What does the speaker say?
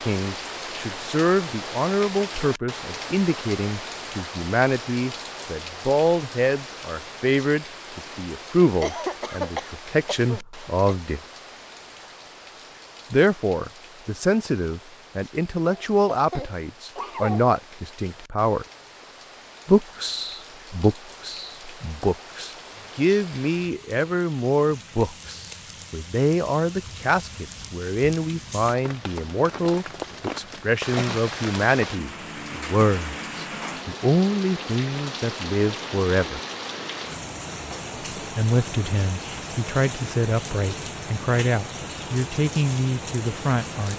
kings should serve the honorable purpose of indicating to humanity that bald heads are favored with the approval and the protection of Din. Therefore, the sensitive and intellectual appetites are not distinct powers. Books, books, books. Give me ever more books, for they are the caskets wherein we find the immortal expressions of humanity, words, the only things that live forever. And lifted him. He tried to sit upright and cried out, "You're taking me to the front, aren't